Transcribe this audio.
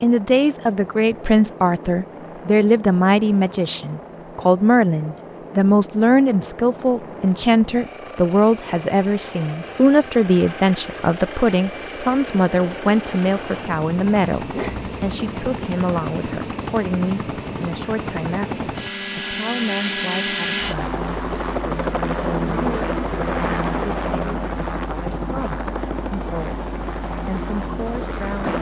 In the days of the great Prince Arthur, there lived a mighty magician called Merlin, the most learned and skillful enchanter the world has ever seen. Soon after the adventure of the pudding, Tom's mother went to milk her cow in the meadow, and she took him along with her. Accordingly, in a short time after, the ploughman's wife had a son, who was a great woman, and he was very much his father's son, and old, and from cords ground